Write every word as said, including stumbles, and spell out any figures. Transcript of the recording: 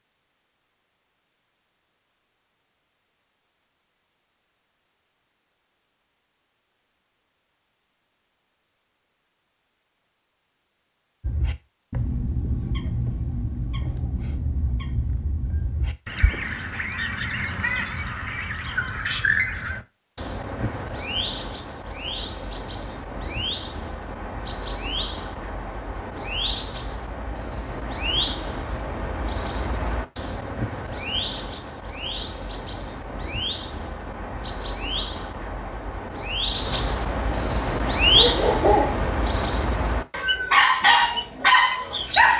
(no speech)